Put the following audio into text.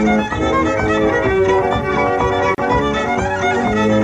(no speech)